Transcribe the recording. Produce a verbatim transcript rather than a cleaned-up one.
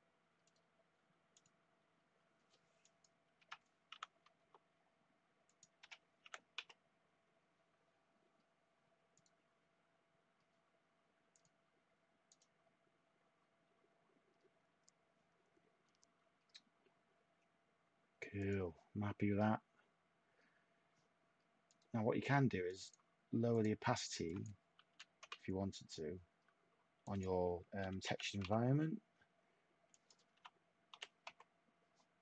Cool, I'm happy with that. Now what you can do is lower the opacity if you wanted to on your um, textured environment.